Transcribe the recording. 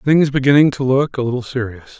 Things beginning to look a little serious.